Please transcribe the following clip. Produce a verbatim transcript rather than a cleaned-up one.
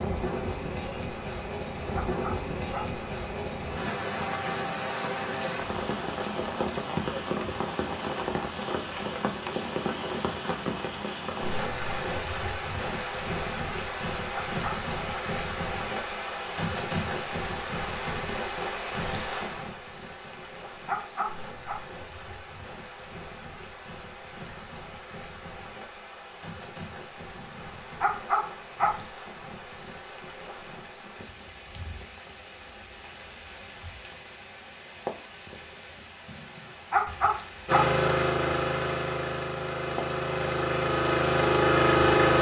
(no speech)